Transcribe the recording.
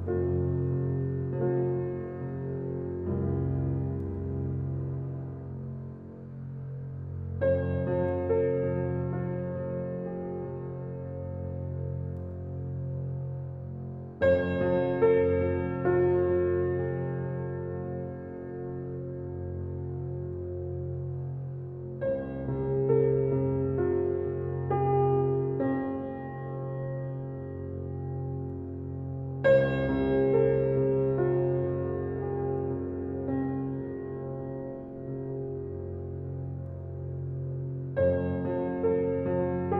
(no speech)